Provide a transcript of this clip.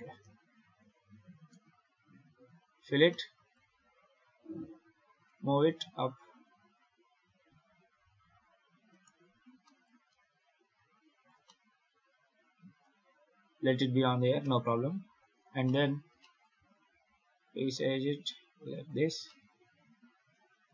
fill it, move it up. Let it be on there, no problem. And then resize it like this.